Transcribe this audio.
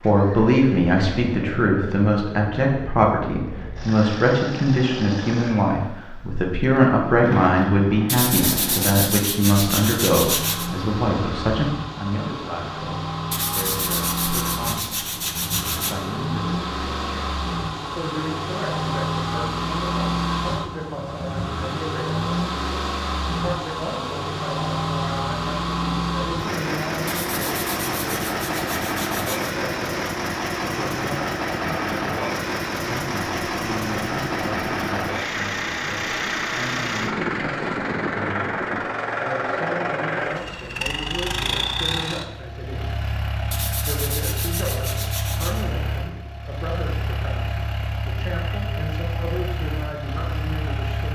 For, believe me, I speak the truth, the most abject poverty, the most wretched condition of human life, with a pure and upright mind, would be happiness to that which he must undergo as the wife of such an on the other side.